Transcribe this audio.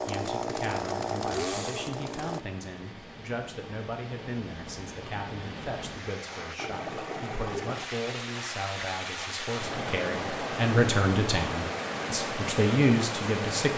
He entered the cabin, and by the condition he found things in, judged that nobody had been there since the captain had fetched the goods for his shop. He put as much gold into his saddle bag as his horse could carry, and returned to town, which they used to give to sick